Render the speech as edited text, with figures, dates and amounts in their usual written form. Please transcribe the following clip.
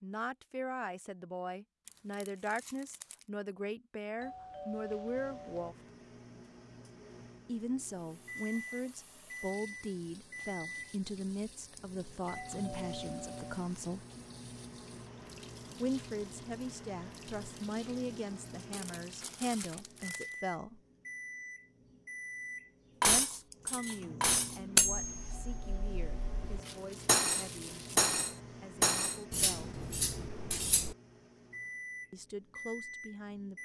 "Not fear I," said the boy, "neither darkness, nor the great bear, nor the werewolf." Even so, Winford's bold deed fell into the midst of the thoughts and passions of the consul. Winford's heavy staff thrust mightily against the hammer's handle as it fell. "Whence come you, and what seek you here?" His voice was heavy and clear as a muffled bell. He stood close behind the